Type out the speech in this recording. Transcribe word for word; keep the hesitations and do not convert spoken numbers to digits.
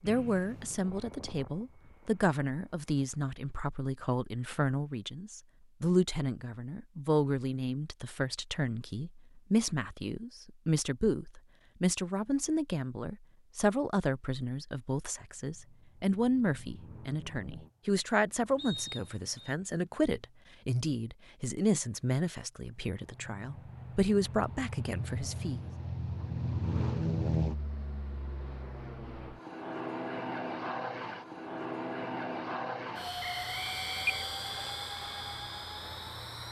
There were assembled at the table the governor of these not improperly called infernal regions, the lieutenant governor, vulgarly named the first turnkey, Miss Matthews, Mister Booth, Mister Robinson the gambler, several other prisoners of both sexes, and one Murphy, an attorney. He was tried several months ago for this offense and acquitted. Indeed, his innocence manifestly appeared at the trial, but he was brought back again for his fees.